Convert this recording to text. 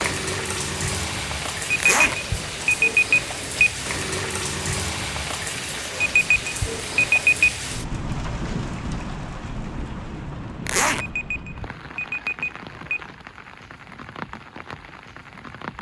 (no speech)